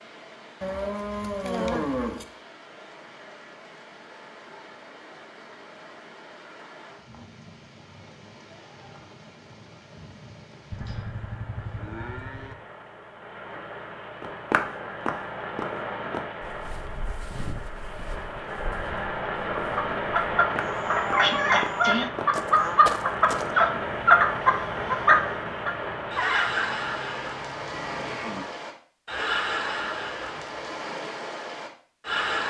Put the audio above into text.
(no speech)